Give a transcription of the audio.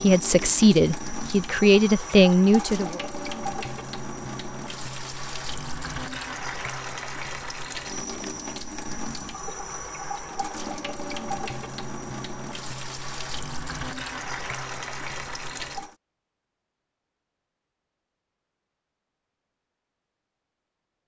He had succeeded. He had created a thing new to the world.